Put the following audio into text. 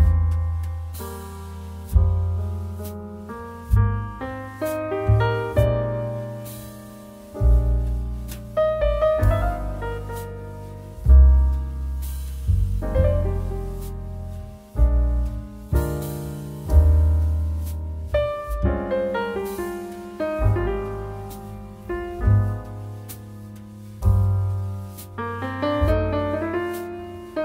(no speech)